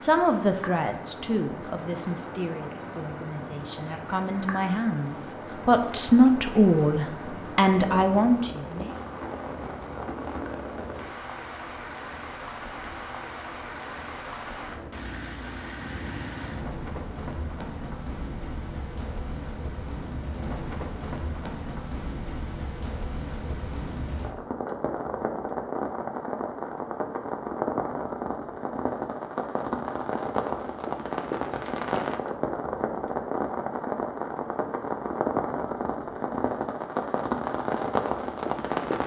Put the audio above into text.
Some of the threads, too, of this mysterious organization have come into my hands, but not all, and I want you.